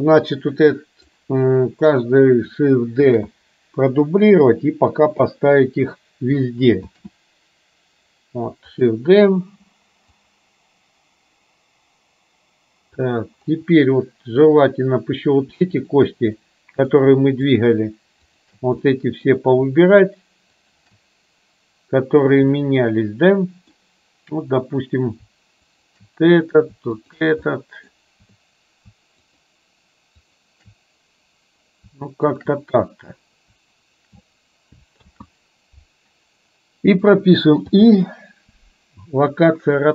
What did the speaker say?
Значит, вот этот каждый Shift-D продублировать и пока поставить их везде. Вот, Shift-D. Так, теперь вот желательно еще вот эти кости, которые мы двигали, вот эти все поубирать, которые менялись, да? Вот, допустим, этот, вот этот. Ну, как-то так-то. И прописываем и локация